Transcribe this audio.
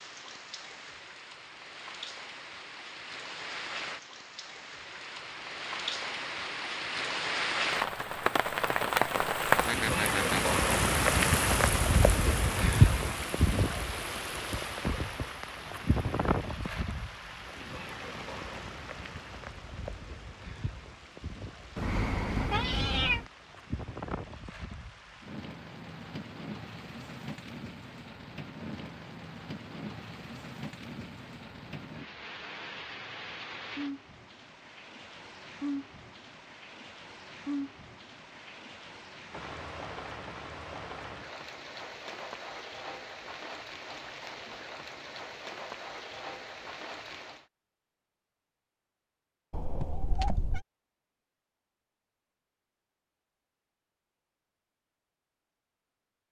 (no speech)